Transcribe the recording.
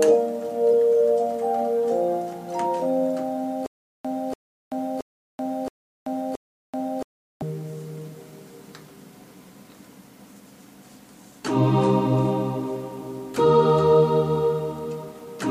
(no speech)